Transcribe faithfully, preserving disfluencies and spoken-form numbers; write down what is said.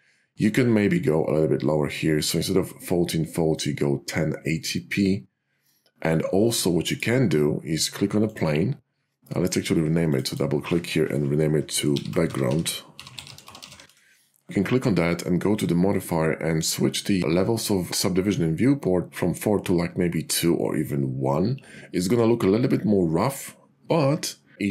You can maybe go a little bit lower here. So instead of fourteen forty, go ten eighty p. And also what you can do is click on a plane. Uh, let's actually rename it. So double click here and rename it to background. You can click on that and go to the modifier and switch the levels of subdivision in viewport from four to like maybe two or even one. It's going to look a little bit more rough, but